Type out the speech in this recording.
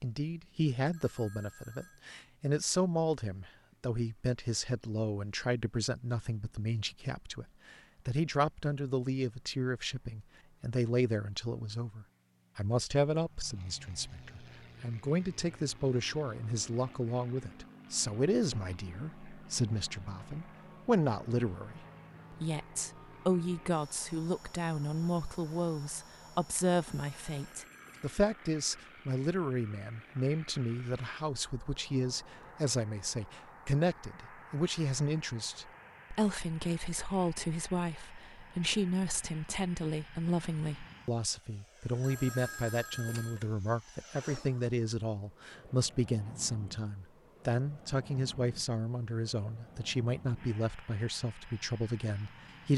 Indeed, he had the full benefit of it, and it so mauled him, though he bent his head low and tried to present nothing but the mangy cap to it, that he dropped under the lee of a tier of shipping, and they lay there until it was over. "I must have it up," said Mr. Inspector. "I am going to take this boat ashore and his luck along with it." "So it is, my dear," said Mr. Boffin, "when not literary." "Yet, O ye gods who look down on mortal woes, observe my fate." "The fact is, my literary man named to me that a house with which he is, as I may say, connected, in which he has an interest—" "Elphin gave his hall to his wife, and she nursed him tenderly and lovingly." Philosophy could only be met by that gentleman with the remark that everything that is at all must begin at some time. Then, tucking his wife's arm under his own, that she might not be left by herself to be troubled again, he